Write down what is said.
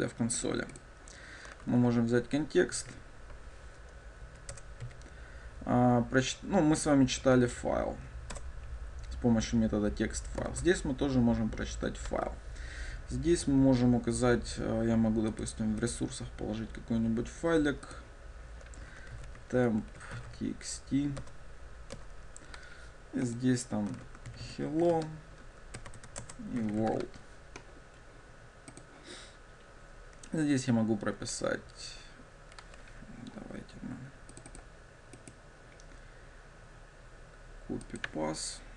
в консоли. Мы можем взять контекст. Мы с вами читали файл с помощью метода TextFile. Здесь мы тоже можем прочитать файл. Здесь мы можем указать, я могу, допустим, в ресурсах положить какой-нибудь файлик. temp.txt. И здесь там hello и world. Здесь я могу прописать, давайте мы copy-paste.